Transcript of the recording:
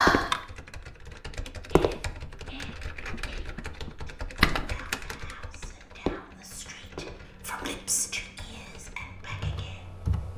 (no speech)